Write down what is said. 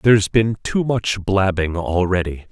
There's been too much blabbing already.